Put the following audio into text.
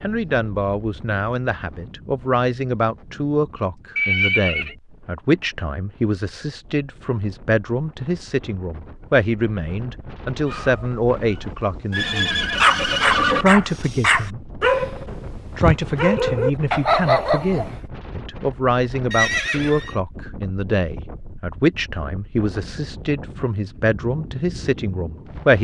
Henry Dunbar was now in the habit of rising about 2 o'clock in the day, at which time he was assisted from his bedroom to his sitting room, where he remained until 7 or 8 o'clock in the evening. Try to forgive him. Try to forget him, even if you cannot forgive. Of rising about 2 o'clock in the day, at which time he was assisted from his bedroom to his sitting room, where he